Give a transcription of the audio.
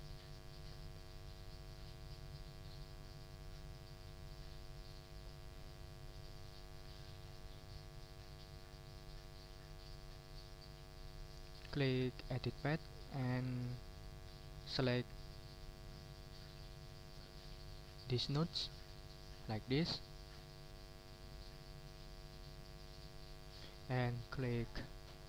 Click Edit Path and select these nodes like this, and click